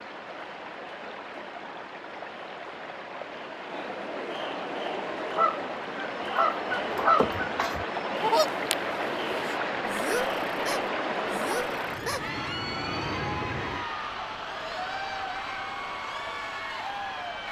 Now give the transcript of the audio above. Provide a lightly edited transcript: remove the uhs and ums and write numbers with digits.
(no speech)